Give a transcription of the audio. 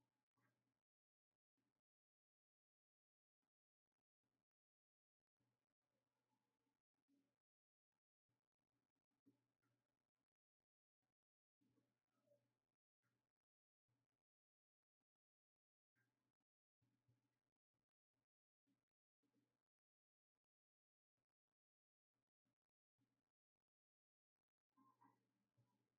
(no speech)